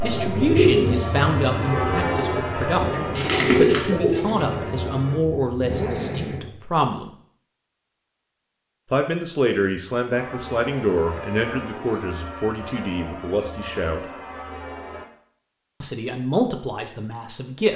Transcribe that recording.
Distribution is bound up in practice with production, but it can be thought of as a more or less distinct problem. 5 minutes later, he slammed back the sliding door and entered the quarters of 42D with a lusty shout. And multiplies the mass of gifts.